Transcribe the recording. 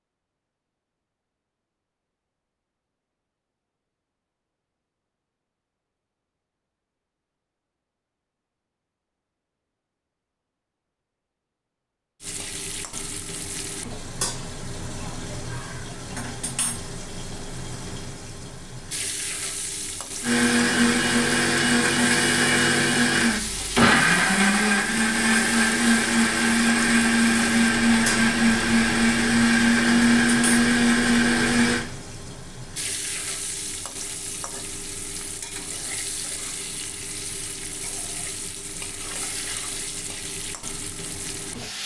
(no speech)